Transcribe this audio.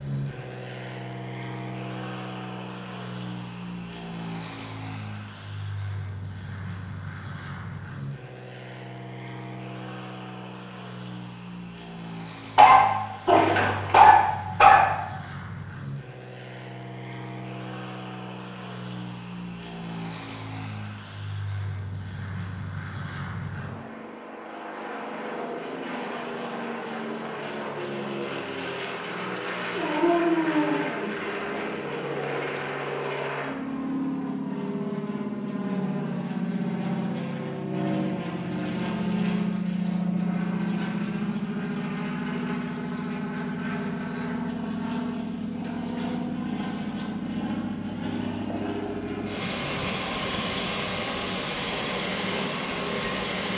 (no speech)